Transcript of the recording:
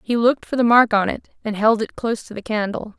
He looked for the mark on it and held it close to the candle.